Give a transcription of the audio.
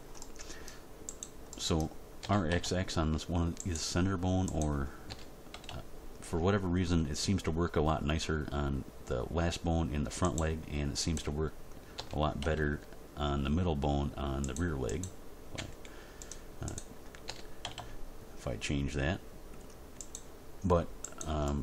So our XX on this one is center bone, or for whatever reason it seems to work a lot nicer on the last bone in the front leg, and it seems to work a lot better on the middle bone on the rear leg. If I change that, but